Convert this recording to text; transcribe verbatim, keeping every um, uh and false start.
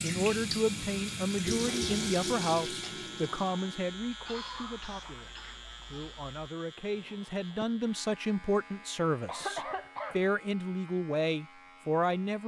In order to obtain a majority in the upper house, the Commons had recourse to the populace, who on other occasions had done them such important service. Fair and legal way, for I never